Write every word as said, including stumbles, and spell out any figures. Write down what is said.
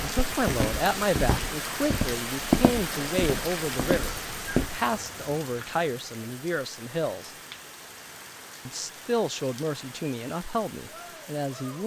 I took my load at my back, and quickly we came to wade over the river, passed over tiresome and wearisome hills. He still showed mercy to me and upheld me, and as he